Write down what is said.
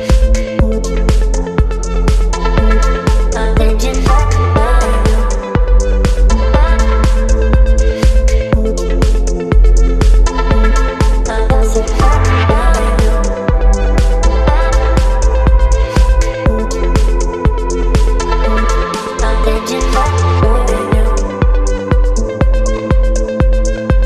(no speech)